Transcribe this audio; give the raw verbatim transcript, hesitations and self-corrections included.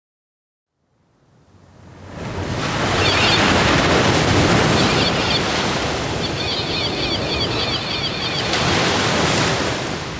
(no speech)